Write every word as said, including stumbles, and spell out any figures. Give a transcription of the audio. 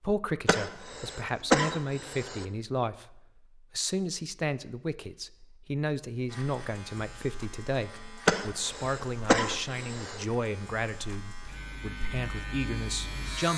Poor cricketer has perhaps never made fifty in his life. As soon as he stands at the wickets, he knows that he is not going to make fifty today. With sparkling eyes shining with joy and gratitude, would pant with eagerness, jump